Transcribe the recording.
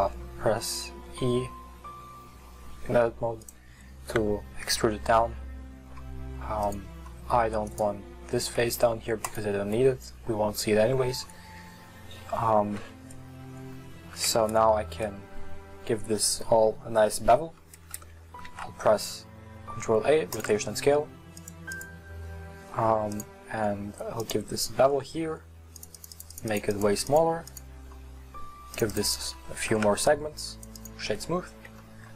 press E in edit mode to extrude it down. I don't want this face down here because I don't need it. We won't see it anyways. So now I can give this all a nice bevel. I'll press Ctrl A, rotation and scale, and I'll give this bevel here, make it way smaller, give this a few more segments, shade smooth,